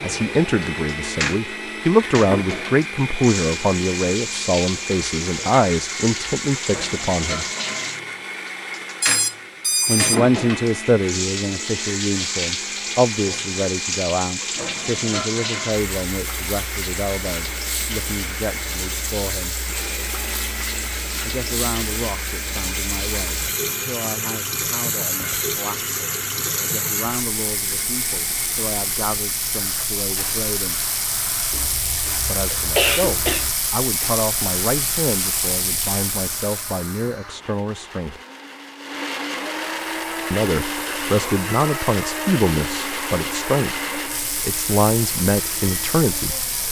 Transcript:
As he entered the great assembly, he looked around with great composure upon the array of solemn faces and eyes intently fixed upon him. When he went into his study, he was in official uniform, obviously ready to go out, sitting at a little table on which he rested his elbows, looking dejectedly before him. I get around a rock that stands in my way, till I have powder enough to blast it. I get around the laws of the people, till I have gathered strength to overthrow them. But as for myself, I would cut off my right hand before I would bind myself by mere external restraint. Another rested not upon its feebleness, but its strength. Its lines met in eternity,